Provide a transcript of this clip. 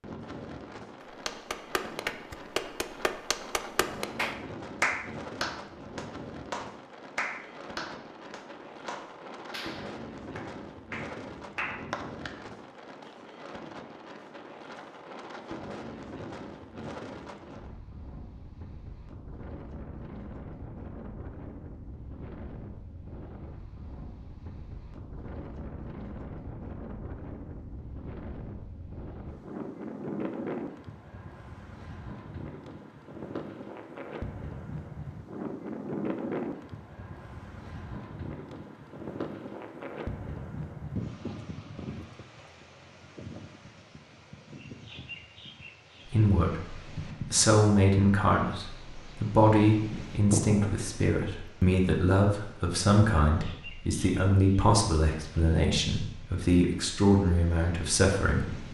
Inward, the soul made incarnate, the body instinct with spirit, mean that love of some kind is the only possible explanation of the extraordinary amount of suffering